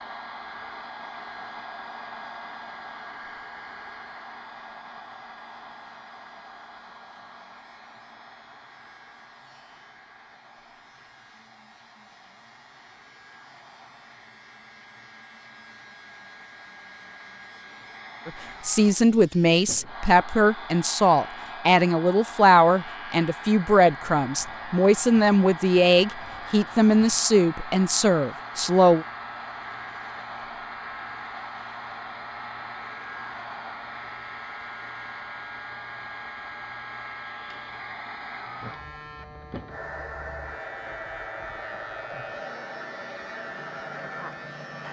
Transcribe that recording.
Seasoned with mace, pepper, and salt, adding a little flour and a few breadcrumbs. Moisten them with the egg, heat them in the soup, and serve slowly.